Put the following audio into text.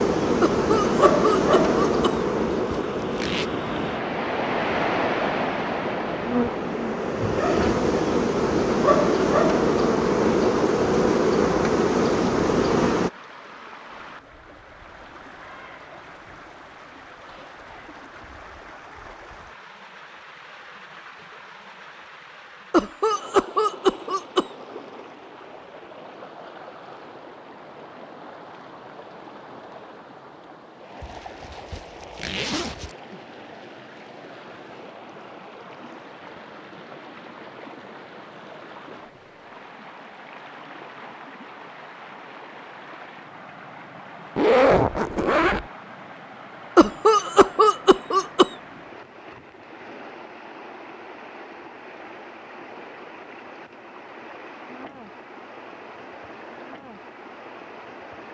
(no speech)